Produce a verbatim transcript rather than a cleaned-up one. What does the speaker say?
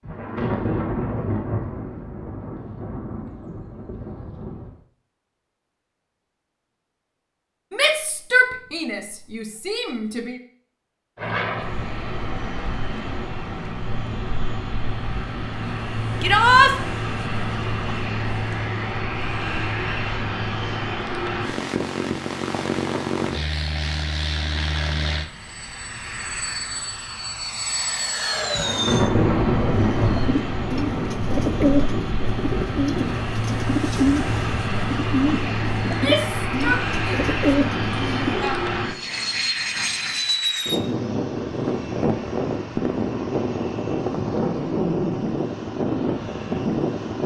Mister Penis, you seem to be... Get off!